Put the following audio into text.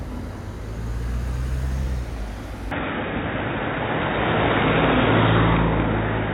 (no speech)